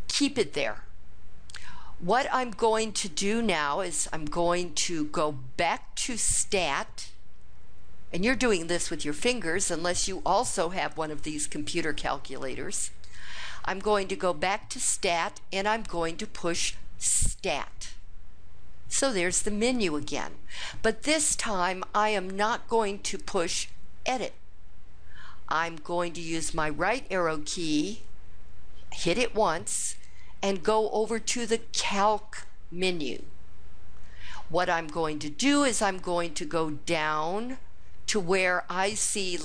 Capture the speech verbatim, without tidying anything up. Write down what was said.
keep it there. What I'm going to do now is I'm going to go back to Stat, and you're doing this with your fingers unless you also have one of these computer calculators. I'm going to go back to Stat and I'm going to push Stat. So there's the menu again. But this time I am not going to push Edit. I'm going to use my right arrow key, hit it once, and go over to the Calc menu. What I'm going to do is I'm going to go down to where I see